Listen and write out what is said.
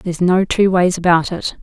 There's no two ways about it.